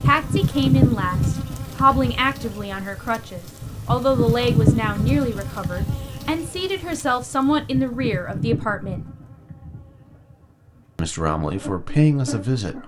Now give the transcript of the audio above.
Patsy came in last, hobbling actively on her crutches, although the leg was now nearly recovered, and seated herself somewhat in the rear of the apartment. Mr. Romilly, for paying us a visit.